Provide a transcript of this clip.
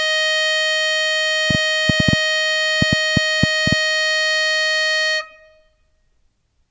(no speech)